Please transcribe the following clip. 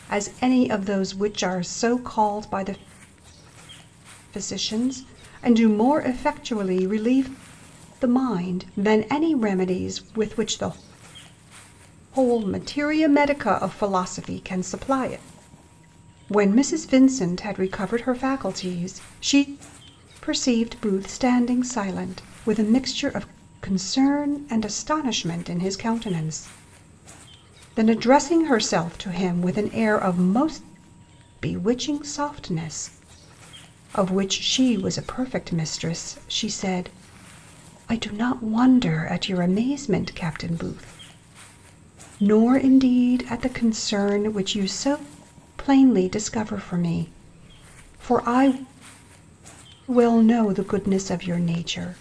as any of those which are so called by the physicians, and do more effectually relieve the mind than any remedies with which the whole materia medica of philosophy can supply it. When Mrs. Vincent had recovered her faculties, she perceived Booth standing silent, with a mixture of concern and astonishment in his countenance. Then, addressing herself to him with an air of most bewitching softness, of which she was a perfect mistress, she said, "I do not wonder at your amazement, Captain Booth, nor indeed at the concern which you so plainly discover for me, for I well know the goodness of your nature,